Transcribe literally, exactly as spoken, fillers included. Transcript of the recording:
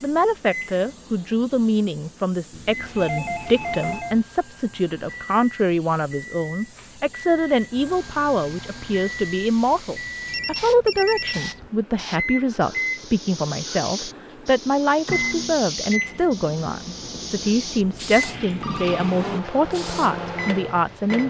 The malefactor, who drew the meaning from this excellent dictum and substituted a contrary one of his own, exerted an evil power which appears to be immortal. I followed the directions, with the happy result, speaking for myself, that my life was preserved and is still going on. Sati seems destined to play a most important part in the arts and industries.